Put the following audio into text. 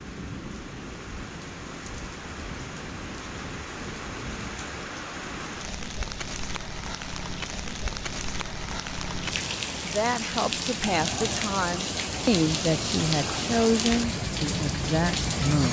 That helps to pass the time that she had chosen the exact moon.